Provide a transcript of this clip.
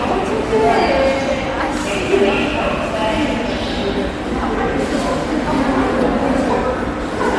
(no speech)